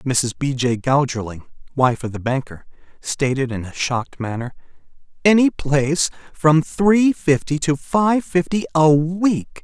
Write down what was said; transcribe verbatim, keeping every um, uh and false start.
Missus B J Gougerling, wife of the banker, stated in a shocked manner, "Any place from three fifty to five fifty a week.